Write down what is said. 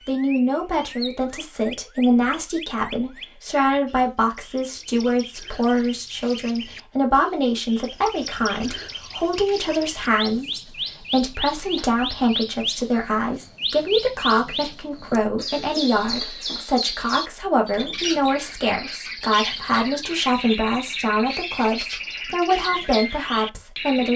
They knew no better than to sit in the nasty cabin, surrounded by boxes, stewards, porters, children, and abominations of every kind, holding each other's hands and pressing damp handkerchiefs to their eyes. Give me the cock that can crow in any yard. Such cocks, however, we know are scarce. God have had Mr. Chaffanbrass down at the clubs, there would have been, perhaps, a Mr.